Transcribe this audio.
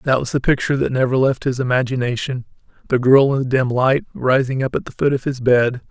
That was the picture that never left his imagination. The girl in the dim light rising up at the foot of his bed,